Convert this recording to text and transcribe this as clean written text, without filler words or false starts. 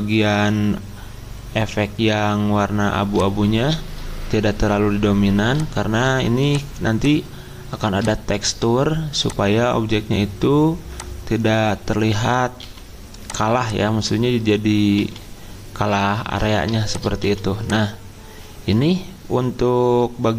bagian efek yang warna abu-abunya tidak terlalu dominan, karena ini nanti akan ada tekstur supaya objeknya itu tidak terlihat kalah ya, maksudnya jadi kalah areanya seperti itu. Nah, ini untuk bagian